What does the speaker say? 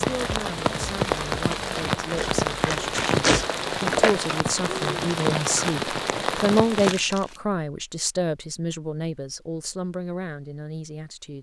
The old man examined her white-baked lips and flushed cheeks, contorted with suffering even in his sleep. Clement gave a sharp cry which disturbed his miserable neighbours, all slumbering around in uneasy attitudes.